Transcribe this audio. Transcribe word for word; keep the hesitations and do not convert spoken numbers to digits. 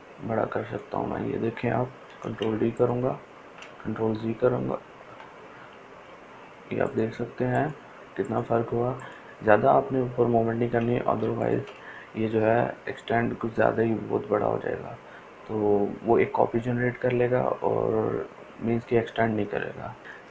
बड़ा कर सकता हूँ मैं। ये देखें आप, कंट्रोल डी करूँगा, कंट्रोल जी करूँगा, ये आप देख सकते हैं कितना फ़र्क हुआ। ज़्यादा आपने ऊपर मूवमेंट नहीं करनी, अदरवाइज़ ये जो है एक्सटेंड कुछ ज़्यादा ही बहुत बड़ा हो जाएगा, तो वो एक कॉपी जनरेट कर लेगा और मीन्स कि एक्सटेंड नहीं करेगा।